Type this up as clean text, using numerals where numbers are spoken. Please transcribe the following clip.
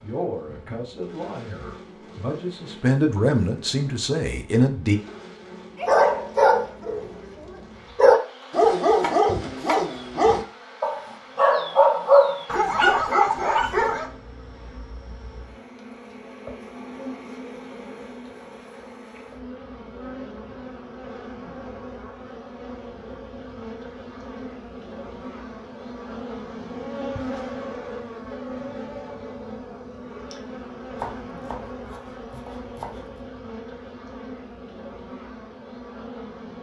You're a cussed liar. Budget suspended remnant seemed to say in a deep